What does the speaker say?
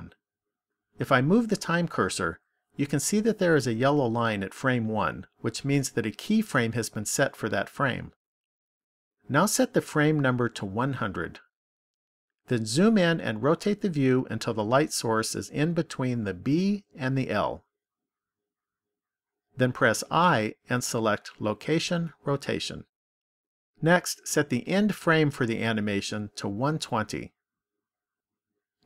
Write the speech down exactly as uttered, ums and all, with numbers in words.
If I move the time cursor, you can see that there is a yellow line at frame one, which means that a keyframe has been set for that frame. Now set the frame number to one hundred. Then zoom in and rotate the view until the light source is in between the B and the L. Then press I and select Location Rotation. Next, set the end frame for the animation to one twenty.